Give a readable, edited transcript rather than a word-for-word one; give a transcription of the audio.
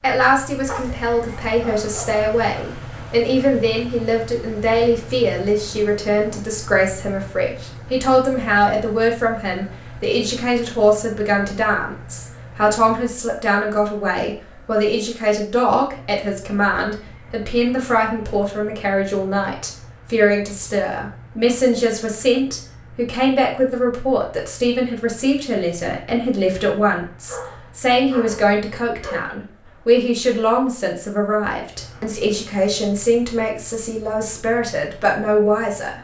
At last he was compelled to pay her to stay away, and even then he lived in daily fear lest she return to disgrace him afresh. He told them how, at the word from him, the educated horse had begun to dance, how Tom had slipped down and got away, while the educated dog, at his command, had penned the frightened porter in the carriage all night, fearing to stir. Messengers were sent, who came back with the report that Stephen had received her letter and had left at once, saying he was going to Coketown, where he should long since have arrived. His education seemed to make Sissy low-spirited, but no wiser.